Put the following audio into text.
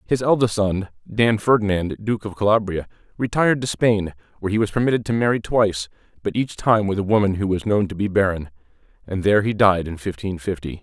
His eldest son, Dan Ferdinand, Duke of Calabria, retired to Spain, where he was permitted to marry twice, but each time with a woman who was known to be barren, and there he died in 1550.